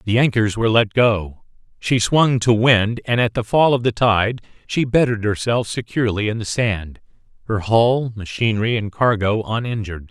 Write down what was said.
The anchors were let go. She swung to wind, and at the fall of the tide, she bedded herself securely in the sand, her hull, machinery, and cargo uninjured.